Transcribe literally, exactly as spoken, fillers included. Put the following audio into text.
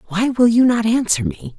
Why will you not answer me?